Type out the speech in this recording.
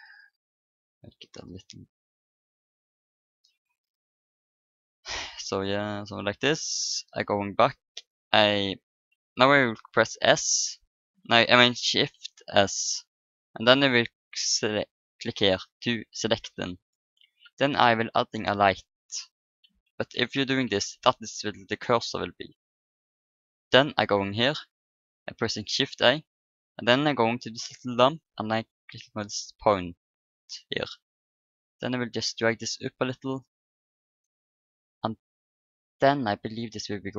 Kita lift. So yeah, something like this. I going back. Now I will press S. Now I mean Shift S, and then I will click here to select them. Then I will adding a light. But if you're doing this, that is where the cursor will be. Then I go in here, I'm pressing Shift A, and then I go into this little lamp and I click on this point here. Then I will just drag this up a little, and then I believe this will be